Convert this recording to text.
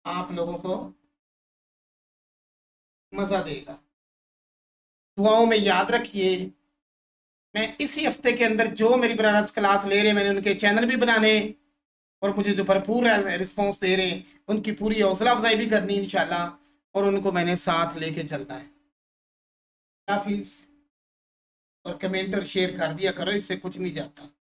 आप लोगों को मज़ा देगा। दुआओं में याद रखिए, मैं इसी हफ्ते के अंदर जो मेरी ब्रदर्स क्लास ले रहे हैं, मैंने उनके चैनल भी बनाने और मुझे जो भरपूर रिस्पॉन्स दे रहे हैं उनकी पूरी हौसला अफजाई भी करनी इंशाल्लाह, और उनको मैंने साथ लेके चलना है। हाफिज़। और कमेंट और शेयर कर दिया करो, इससे कुछ नहीं जाता।